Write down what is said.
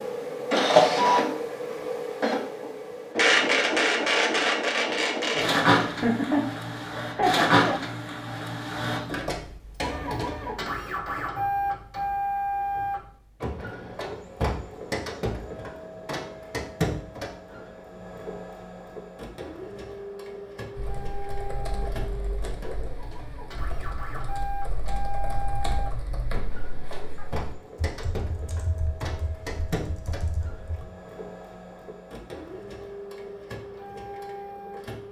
(no speech)